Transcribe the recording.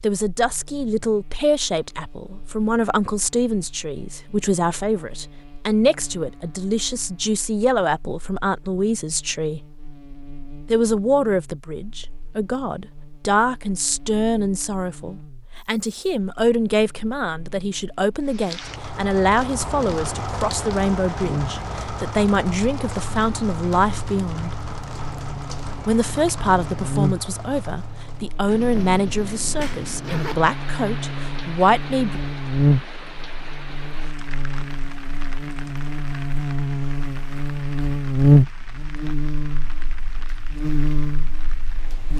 There was a dusky little pear-shaped apple from one of Uncle Stephen's trees, which was our favourite, and next to it a delicious juicy yellow apple from Aunt Louisa's tree. There was a warder of the bridge, a god, dark and stern and sorrowful, and to him Odin gave command that he should open the gate and allow his followers to cross the rainbow bridge, that they might drink of the fountain of life beyond. When the first part of the performance was over, the owner and manager of the circus, in a black coat, white knee...